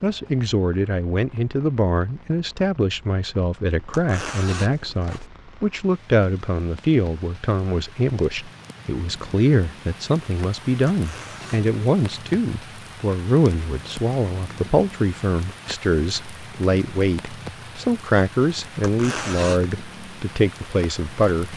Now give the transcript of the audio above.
Thus exhorted, I went into the barn and established myself at a crack on the backside, which looked out upon the field where Tom was ambushed. It was clear that something must be done, and at once, too, or ruin would swallow up the poultry firm. Mixtures, lightweight, some crackers, and leaf lard to take the place of butter,